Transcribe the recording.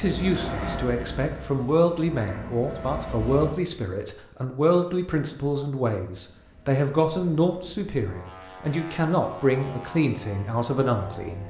'Tis useless to expect from worldly men aught but a worldly spirit and worldly principles and ways. They have gotten naught superior, and you cannot bring a clean thing out of an unclean.